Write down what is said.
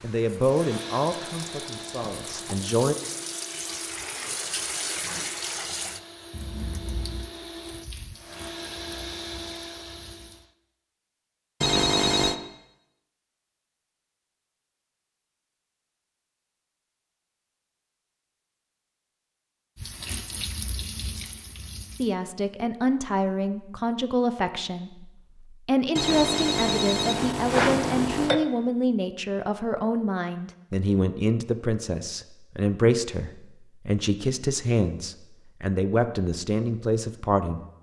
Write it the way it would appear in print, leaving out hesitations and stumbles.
And they abode in all comfort and solace, enjoying enthusiastic and untiring conjugal affection. An interesting evidence of the elegant and truly womanly nature of her own mind. Then he went in to the princess, and embraced her, and she kissed his hands, and they wept in the standing place of parting.